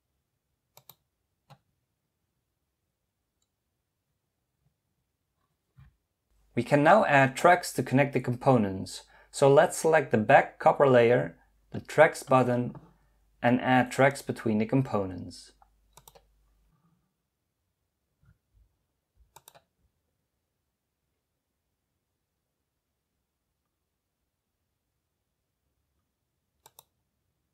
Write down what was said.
We can now add tracks to connect the components. So let's select the back copper layer, the tracks button, and add tracks between the components.